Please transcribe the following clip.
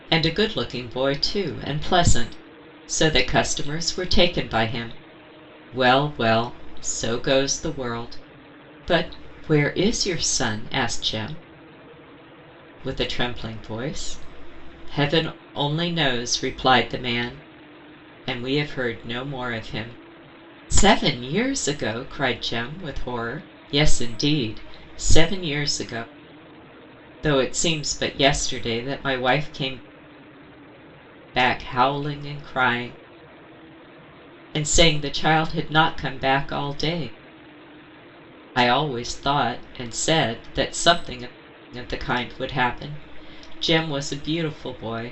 and a good-looking boy too, and pleasant, so that customers were taken by him. Well, well, so goes the world. But where is your son? asked Jem, with a trembling voice. Heaven only knows, replied the man, and we have heard no more of him. 7 years ago, cried Jem with horror. Yes, indeed, 7 years ago, though it seems but yesterday that my wife came back howling and crying, and saying the child had not come back all day. I always thought and said that something of the kind would happen. Jem was a beautiful boy,